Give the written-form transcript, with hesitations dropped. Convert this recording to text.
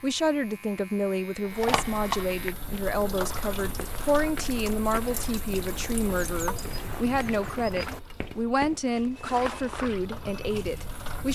We shuddered to think of Millie with her voice modulated and her elbows covered, pouring tea in the marble teepee of a tree murderer. We had no credit. We went in, called for food, and ate it.